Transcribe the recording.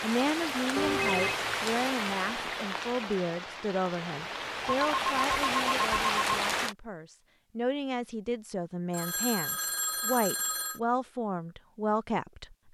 A man of medium height, wearing a mask and full beard, stood over him. Darrell quietly handed over his watch and purse, noting as he did so the man's hands, white, well-formed, well-kept.